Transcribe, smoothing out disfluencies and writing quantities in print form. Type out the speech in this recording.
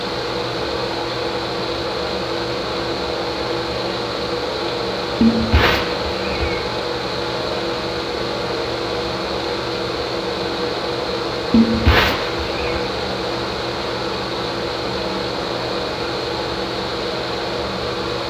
(no speech)